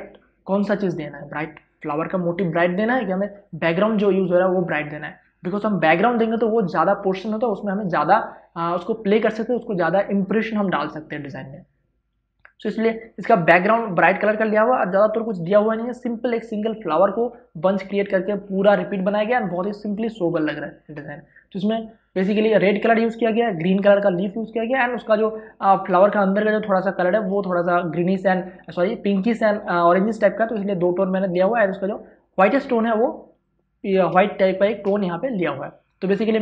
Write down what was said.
कौन सा चीज़ देना है, ब्राइट, फ्लावर का मोटिव ब्राइट देना है कि हमें बैकग्राउंड जो यूज़ हो रहा है वो ब्राइट देना है। बिकॉज हम बैकग्राउंड देंगे तो वो ज़्यादा पोर्शन होता है, उसमें हमें ज़्यादा उसको प्ले कर सकते हैं, उसको ज़्यादा इंप्रेशन हम डाल सकते हैं डिज़ाइन में। सो इसलिए इसका बैकग्राउंड ब्राइट कलर का लिया हुआ और ज़्यादातर कुछ दिया हुआ नहीं है, सिंपल एक सिंगल फ्लावर को बंच क्रिएट करके पूरा रिपीट बनाया गया और बहुत ही सिंपली सोबर लग रहा है डिज़ाइन। तो इसमें बेसिकली रेड कलर यूज़ किया गया है, ग्रीन कलर का लीफ यूज़ किया गया एंड उसका जो फ्लावर का अंदर का जो थोड़ा सा कलर है वो थोड़ा सा greenish and pinkish and orangish type का, तो इसलिए 2 टोन मैंने लिया हुआ है। उसका जो व्हाइटेस्ट टोन है वो व्हाइट टाइप का एक टोन यहाँ पे लिया हुआ है। तो बेसिकली